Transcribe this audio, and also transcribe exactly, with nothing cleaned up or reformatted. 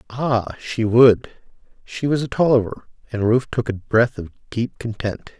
Ah, she would. She was a Tolliver, and Ruth took a breath of deep content.